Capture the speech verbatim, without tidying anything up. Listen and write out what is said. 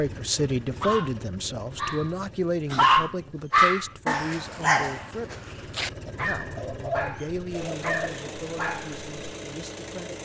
Quaker City devoted themselves to inoculating the public with a taste for these humble fritters. Now, daily in the windows of Philadelphia's most aristocratic